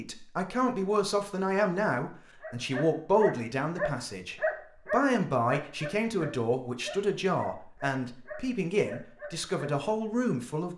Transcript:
I can't be worse off than I am now," and she walked boldly down the passage. By and by she came to a door which stood ajar, and, peeping in, discovered a whole room full of